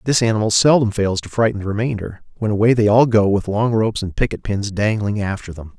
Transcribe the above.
This animal seldom fails to frighten the remainder, when away they all go with long ropes and picket pins dangling after them.